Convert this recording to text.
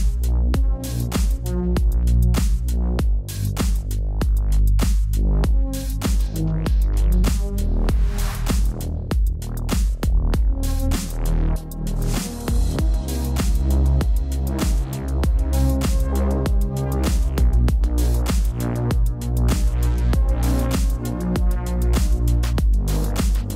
(no speech)